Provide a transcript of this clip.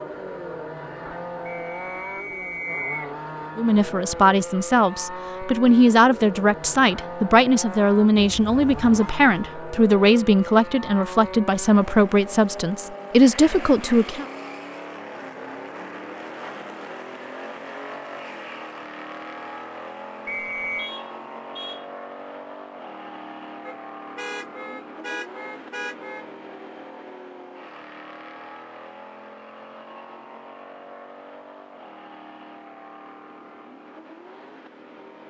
luminiferous bodies themselves, but when he is out of their direct sight, the brightness of their illumination only becomes apparent through the rays being collected and reflected by some appropriate substance. It is difficult to account